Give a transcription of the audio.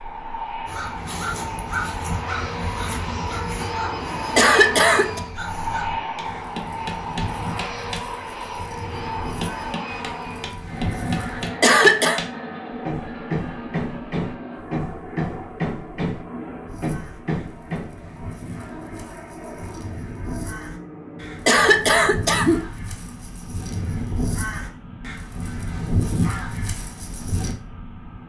(no speech)